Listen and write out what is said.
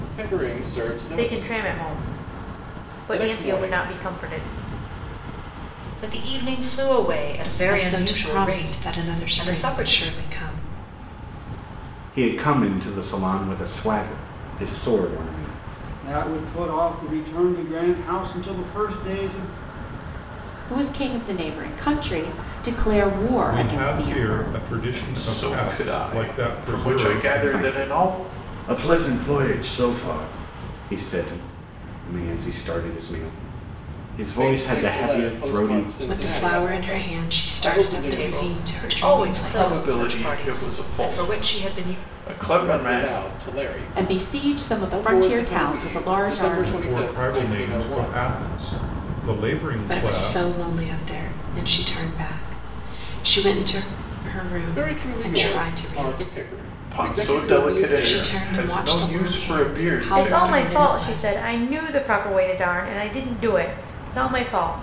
Pickering serves notice. They can tram it home. But Anthea would not be comforted. But the evening flew away at a very unusual rate, that another and the supper would surely come. He had come into the salon with a swagger, his sword ornament. That would put off the return to Granite House until the first days of... Who was king of the neighboring country, declare war against the emperor. We have here a tradition of past like that from which I gathered that in all... A pleasant voyage so far, he said to me as he started his meal. His voice had the heavy, throaty... With the flower in her hand, she started up the ravine to her always probability it was a fault. For which she had been a clever man to Larry. And besieged some of the frontier towns with a large army. Before tribal names of Athens, the laboring class... But it was so lonely up there, and she turned back. She went into her room and tried to read. So delicate and she turned and watched no use for a beard. It's all my fault, she said. I knew the proper way to darn, and I didn't do it. It's all my fault.